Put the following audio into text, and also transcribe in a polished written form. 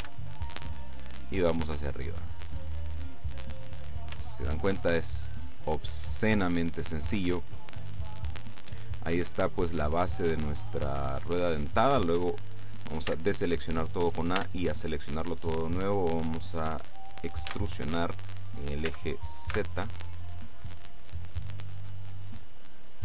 y vamos hacia arriba. Si se dan cuenta, es obscenamente sencillo. Ahí está pues la base de nuestra rueda dentada. Luego vamos a deseleccionar todo con A y a seleccionarlo todo de nuevo. Vamos a extrusionar en el eje Z.